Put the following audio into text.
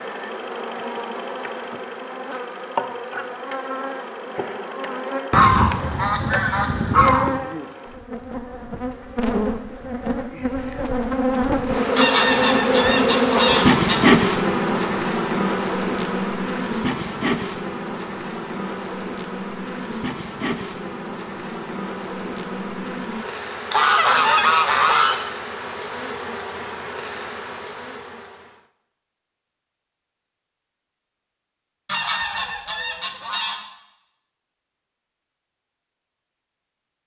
(no speech)